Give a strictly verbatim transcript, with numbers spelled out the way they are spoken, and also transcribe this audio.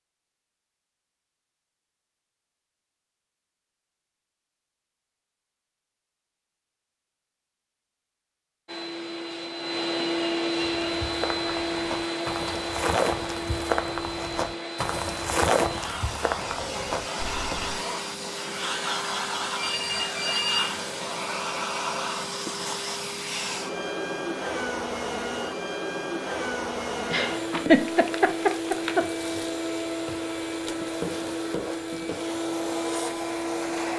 (no speech)